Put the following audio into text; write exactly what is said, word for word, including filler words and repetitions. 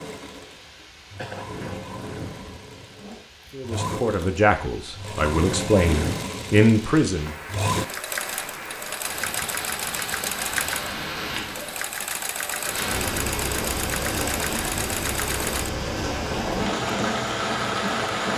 This Court of the Jackals, I will explain. In prison.